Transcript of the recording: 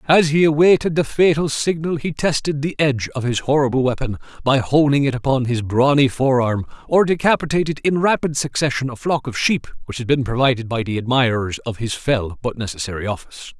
As he awaited the fatal signal, he tested the edge of his horrible weapon by honing it upon his brawny forearm, or decapitated in rapid succession a flock of sheep which had been provided by the admirers of his fell but necessary office.